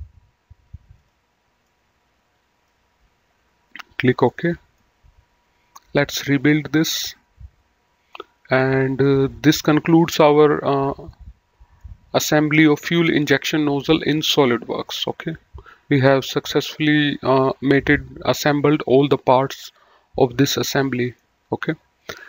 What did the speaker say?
Click OK. Let's rebuild this, and this concludes our assembly of fuel injection nozzle in SolidWorks. Okay, we have successfully assembled all the parts of this assembly. Okay,